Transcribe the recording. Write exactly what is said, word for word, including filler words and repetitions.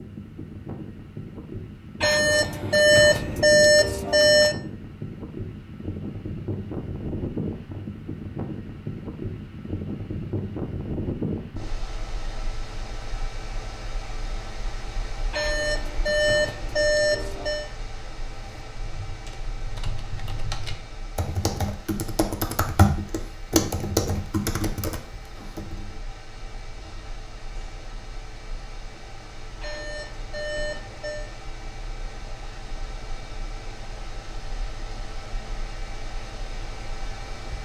(no speech)